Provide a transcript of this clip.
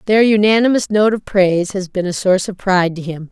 Their unanimous note of praise has been a source of pride to him.